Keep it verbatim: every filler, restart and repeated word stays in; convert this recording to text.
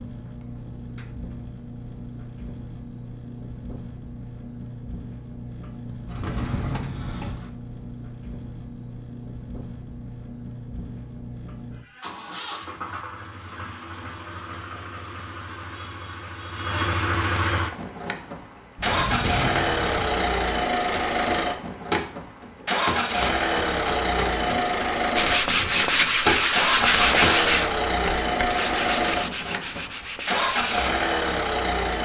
(no speech)